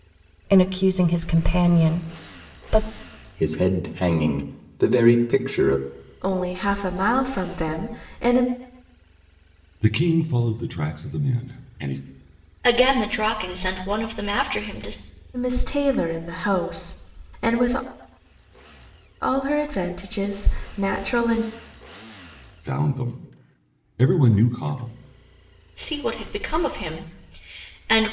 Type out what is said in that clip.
in accusing his companion, but his head hanging, the very picture of... Only half a mile from them, and... The king followed the tracks of the men, and... Again the Draken sent one of them after him to... Miss Taylor in the house, and with all her advantages, natural and... Found them. Everyone knew Cobb. See what had become of him.